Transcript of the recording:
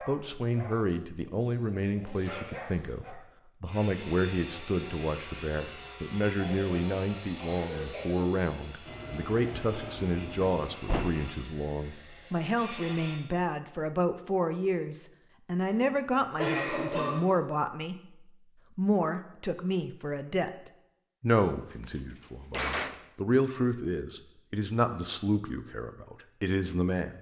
Boatswain hurried to the only remaining place he could think of, the hummock where he had stood to watch the bear. It measured nearly 9 feet long and 4 round, and the great tusks in his jaws were 3 inches long. My health remained bad for about 4 years, and I never got my health until Moore bought me. Moore took me for a debt. No, continued Flambeau. The real truth is, it is not the sloop you care about. It is the man.